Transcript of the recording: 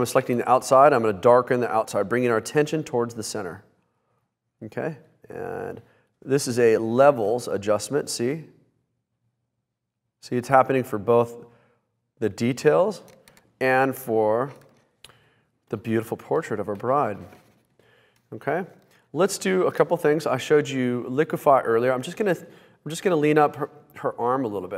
I'm selecting the outside. I'm going to darken the outside, bringing our attention towards the center. Okay, and this is a levels adjustment. See, it's happening for both the details and for the beautiful portrait of our bride. Okay, let's do a couple things. I showed you liquefy earlier. I'm just going to lean up her arm a little bit.